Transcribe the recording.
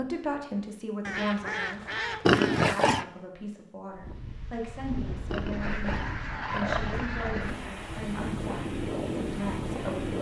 looked about him to see what the damsel was, the back of a piece of water, like sunbeams so very near, and she didn't go in and unquiet,